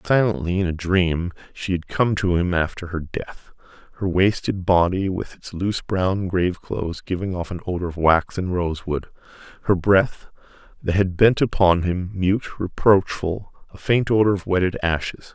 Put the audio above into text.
Silently, in a dream, she had come to him after her death, her wasted body with its loose brown grave clothes giving off an odor of wax and rosewood, her breath that had bent upon him, mute, reproachful, a faint odor of wetted ashes.